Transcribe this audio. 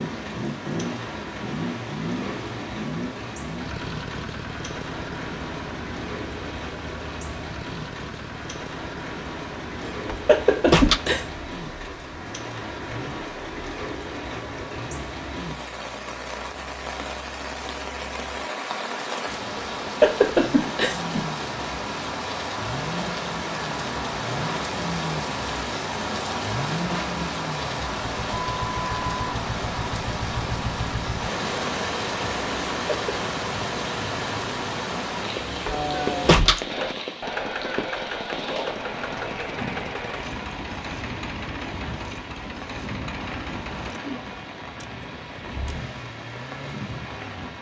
(no speech)